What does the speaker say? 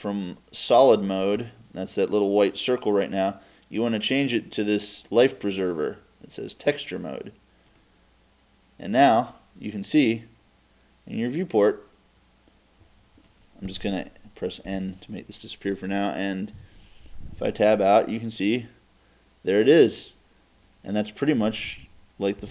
from solid mode, that's that little white circle right now, you want to change it to this life preserver. It says texture mode. And now you can see in your viewport, I'm just going to press N to make this disappear for now, and if I tab out, you can see there it is. And that's pretty much like the